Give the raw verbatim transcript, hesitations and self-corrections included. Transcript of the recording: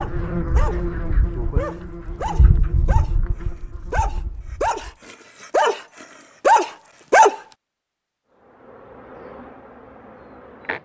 (no speech)